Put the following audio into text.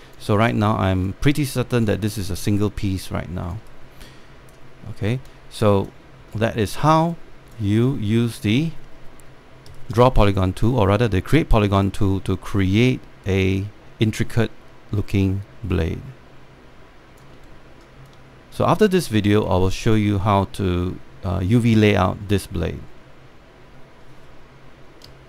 So right now I'm pretty certain that this is a single piece right now. Okay, so that is how you use the draw polygon tool, or rather the create polygon tool, to create a intricate looking blade. So after this video I will show you how to UV layout this blade.